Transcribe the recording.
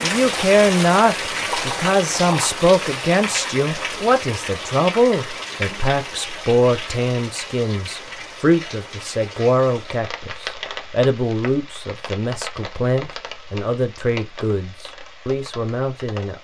If you care not, because some spoke against you, what is the trouble? The packs bore tanned skins, fruit of the saguaro cactus, edible roots of the mescal plant, and other trade goods. Police were mounted in